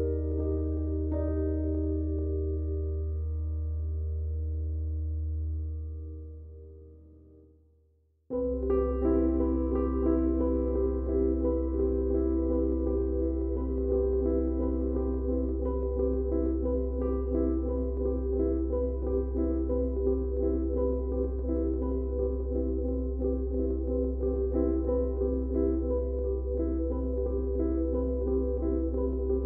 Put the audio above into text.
(no speech)